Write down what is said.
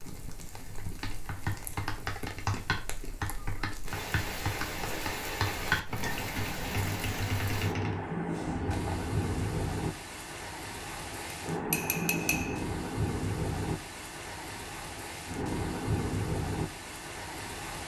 (no speech)